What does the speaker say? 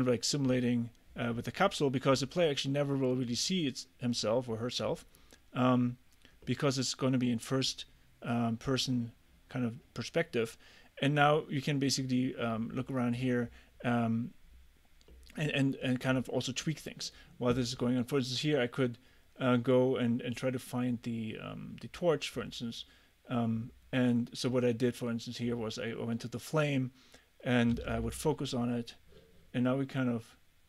like simulating with the capsule, because the player actually never will really see himself or herself, because it's going to be in first person kind of perspective. And now you can basically look around here and kind of also tweak things while this is going on. For instance, here I could go and try to find the torch, for instance. And so what I did, for instance, here was I went to the flame and I would focus on it. And now we kind of